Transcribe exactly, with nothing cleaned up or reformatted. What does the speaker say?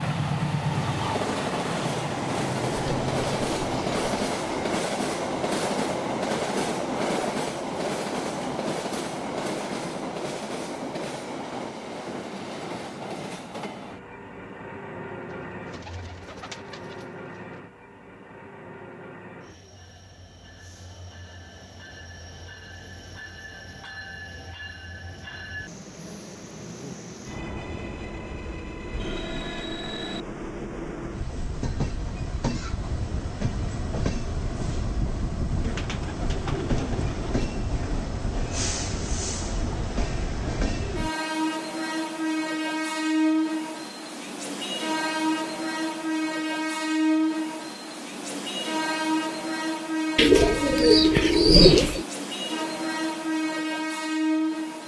(no speech)